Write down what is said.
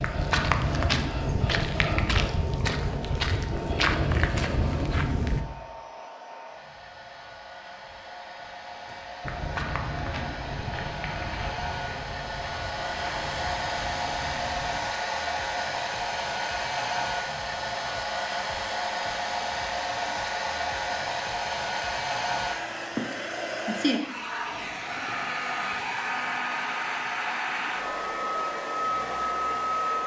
That's it.